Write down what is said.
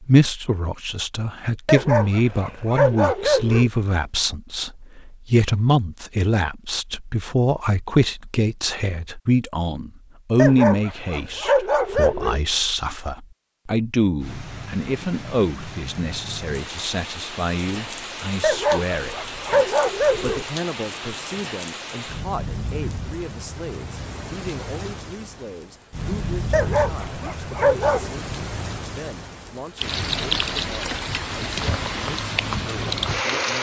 Mr. Rochester had given me but 1 week's leave of absence, yet a month elapsed before I quitted Gateshead. Read on, only make haste, for I suffer. I do, and if an oath is necessary to satisfy you, I swear it. But the cannibals pursued them and caught and ate 3 of the slaves, leaving only 3 slaves who lived to reach the boat in safety. Then, launching them into the water, and struck